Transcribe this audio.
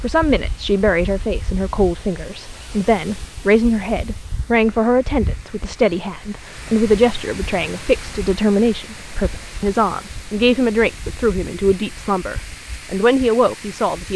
For some minutes she buried her face in her cold fingers, and then, raising her head, rang for her attendants with a steady hand, and with a gesture betraying a fixed determination of purpose in his arm, and gave him a drink that threw him into a deep slumber. And when he awoke he saw that he